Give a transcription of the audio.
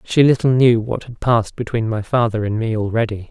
She little knew what had passed between my father and me already.